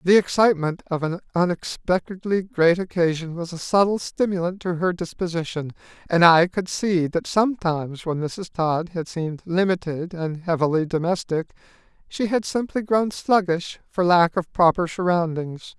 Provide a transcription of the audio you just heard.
The excitement of an unexpectedly great occasion was a subtle stimulant to her disposition, and I could see that sometimes when Mrs. Todd had seemed limited and heavily domestic, she had simply grown sluggish for lack of proper surroundings.